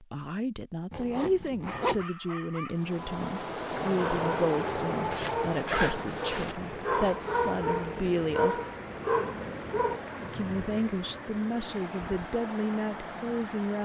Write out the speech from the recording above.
"I did not say anything," said the Jew in an injured tone. "Reuben Goldstein, that accursed traitor, that son of Belial!" Aching with anguish, the meshes of the deadly net closing round